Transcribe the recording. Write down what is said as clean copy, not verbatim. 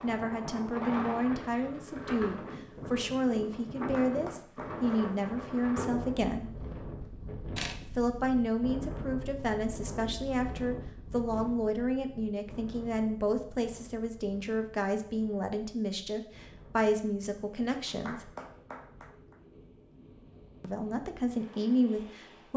Never had temper been more entirely subdued, for surely if he could bear this, he need never fear himself again. Philip by no means approved of Venice, especially after the long loitering at Munich, thinking that in both places there was danger of Guy's being led into mischief by his musical connections. Not the cousin Amy with